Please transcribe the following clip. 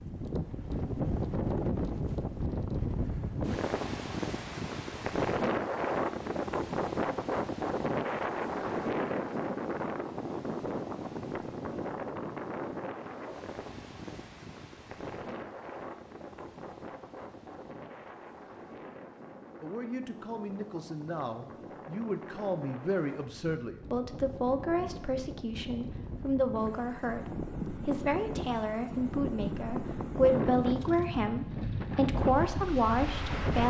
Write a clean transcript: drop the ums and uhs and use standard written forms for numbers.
Were you to call me Nicholson now, you would call me very absurdly. Well, to the vulgarest persecution from the vulgar herd, his very tailor and bootmaker would beleaguer him, and coarse unwashed